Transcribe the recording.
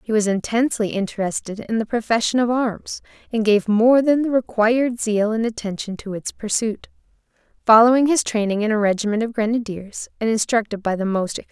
He was intensely interested in the profession of arms and gave more than the required zeal and attention to its pursuit. Following his training in a regiment of grenadiers and instructed by the most